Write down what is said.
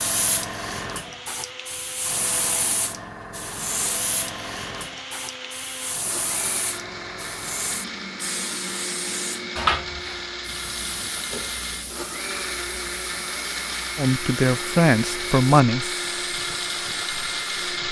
And to their friends for money.